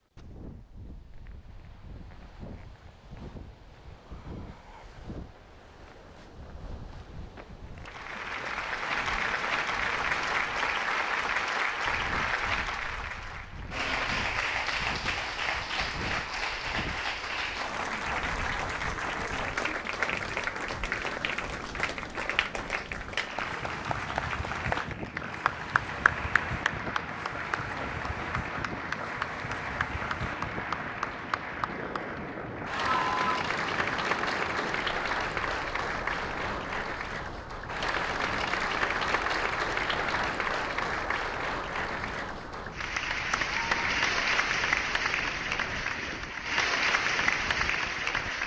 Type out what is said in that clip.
(no speech)